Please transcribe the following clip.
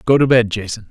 Go to bed, Jason.